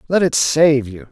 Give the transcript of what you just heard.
Let it save you.